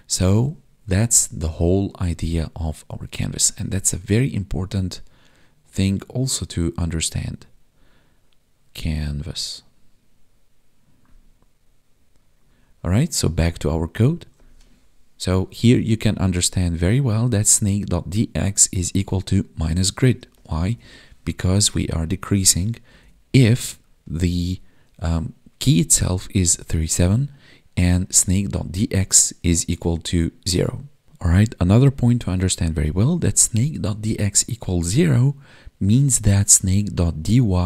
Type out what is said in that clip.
So that's the whole idea of our canvas, and that's a very important thing also to understand. Canvas. All right, so back to our code. So here you can understand very well that snake.dx is equal to minus grid. Why? Because we are decreasing if the key itself is 37 and snake.dx is equal to 0. All right, another point to understand very well, that snake.dx equals 0 means that snake.dy